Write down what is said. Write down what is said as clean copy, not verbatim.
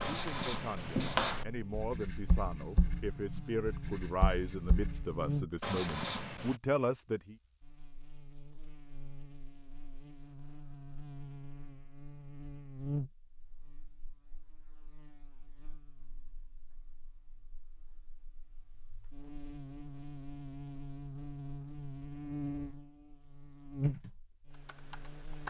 Tanya, any more than Pisano, if his spirit could rise in the midst of us at this moment, would tell us that he...